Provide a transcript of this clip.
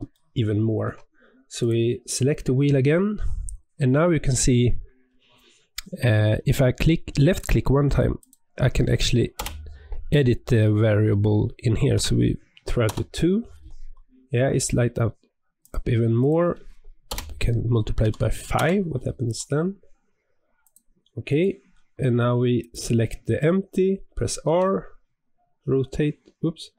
even more. So we select the wheel again, and now you can see if I left click one time, I can actually edit the variable in here. So we try to 2. Yeah, it's light up even more. We can multiply it by 5. What happens then? Okay, and now we select the empty, press R, rotate, oops,